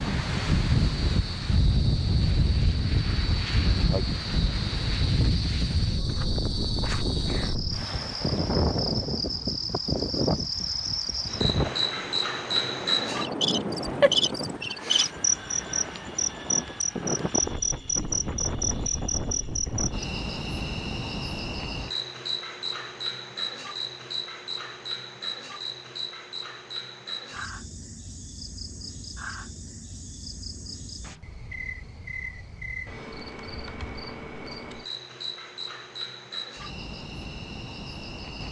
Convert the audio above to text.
(no speech)